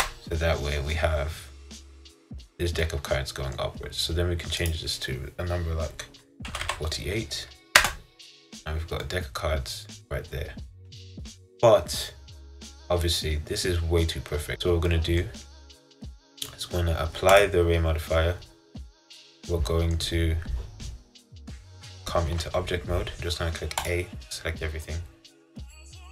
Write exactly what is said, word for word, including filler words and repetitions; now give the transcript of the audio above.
So that way we have this deck of cards going upwards. So then we can change this to a number like forty-eight. And we've got a deck of cards right there. But obviously this is way too perfect. So what we're going to do is going to apply the array modifier. We're going to come into object mode. Just going to click A, select everything.